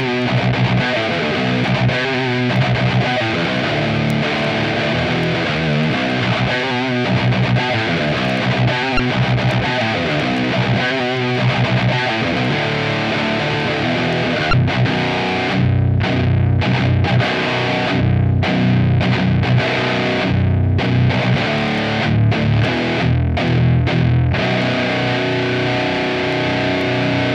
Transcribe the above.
(no speech)